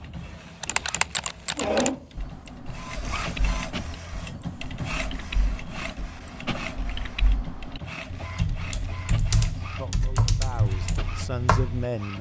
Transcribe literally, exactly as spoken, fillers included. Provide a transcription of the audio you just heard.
Topmost boughs, sons of men